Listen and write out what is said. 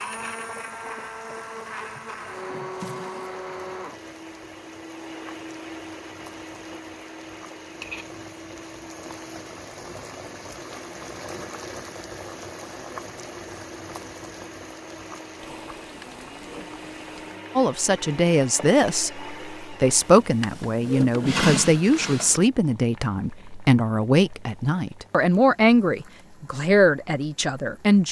All of such a day as this. They spoke in that way, you know, because they usually sleep in the daytime and are awake at night. And more angry, glared at each other, and